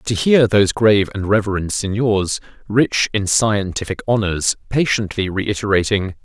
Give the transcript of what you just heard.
To hear those grave and reverend signors, rich in scientific honours, patiently reiterating,